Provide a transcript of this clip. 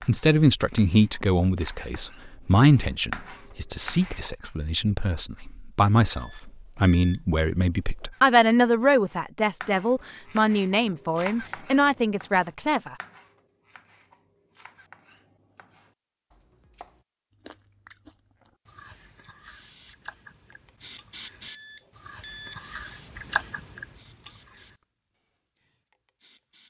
Instead of instructing he to go on with this case, my intention is to seek this explanation personally, by myself. I mean, where it may be picked. I've had another row with that deaf devil, my new name for him, and I think it's rather clever.